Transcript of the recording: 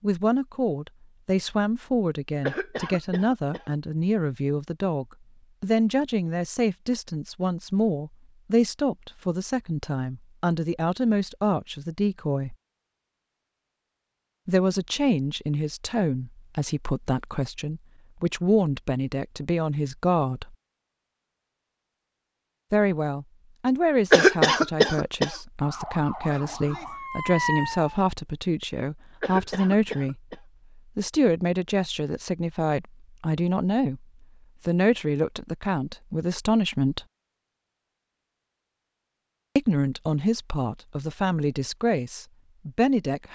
With one accord they swam forward again to get another and a nearer view of the dog. Then, judging their safe distance once more, they stopped for the second time under the outermost arch of the decoy. There was a change in his tone as he put that question which warned Bennydeck to be on his guard. "Very well. And where is this house that I purchase?" asked the Count carelessly, addressing himself half to Petruchio, half to the notary. The steward made a gesture that signified, "I do not know." The notary looked at the Count with astonishment. Ignorant on his part of the family disgrace, Bennydeck